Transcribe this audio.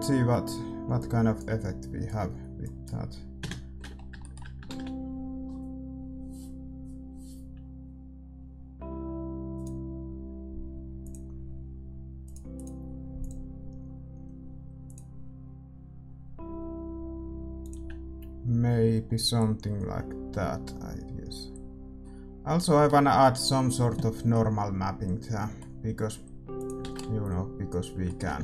see what kind of effect we have with that. Maybe something like that, I guess. Also, I wanna add some sort of normal mapping there, because you know, because we can.